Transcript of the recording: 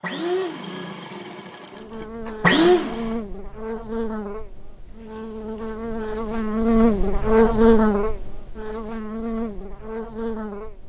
(no speech)